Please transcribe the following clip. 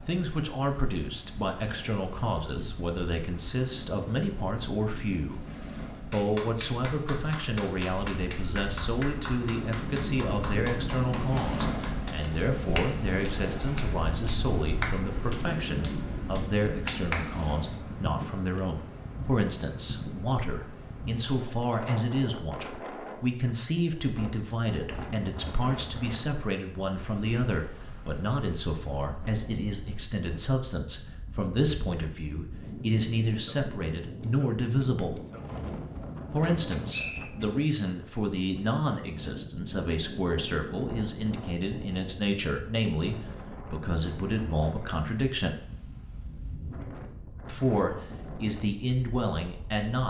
Things which are produced by external causes, whether they consist of many parts or few, or whatsoever perfection or reality they possess solely to the efficacy of their external cause, and therefore their existence arises solely from the perfection of their external cause, not from their own. For instance, water, insofar as it is water, we conceive to be divided, and its parts to be separated one from the other, but not insofar as it is extended substance. From this point of view, it is neither separated nor divisible. For instance, the reason for the non-existence of a square circle is indicated in its nature, namely, because it would involve a contradiction. 4 is the indwelling and not